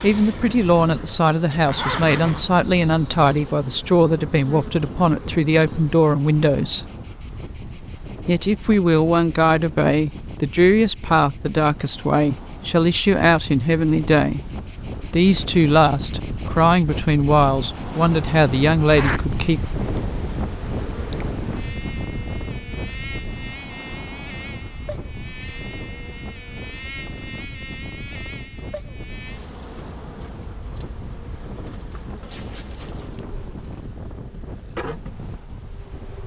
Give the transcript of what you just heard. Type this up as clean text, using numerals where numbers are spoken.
Even the pretty lawn at the side of the house was made unsightly and untidy by the straw that had been wafted upon it through the open door and windows. Yet if we will one guide obey, the dreariest path, the darkest way, shall issue out in heavenly day. These two last, crying between whiles, wondered how the young lady could keep